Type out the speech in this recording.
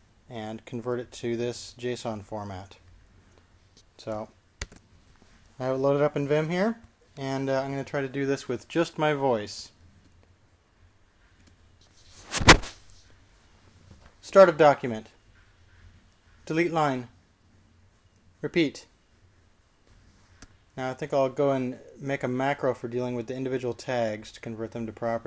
and convert it to this JSON format. So I have it loaded up in Vim here, and I'm going to try to do this with just my voice. Start of document. Delete line. Repeat. Now I think I'll go and make a macro for dealing with the individual tags to convert them to properties.